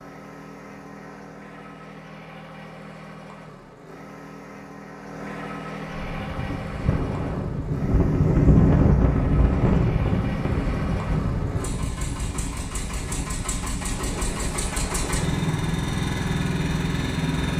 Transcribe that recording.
(no speech)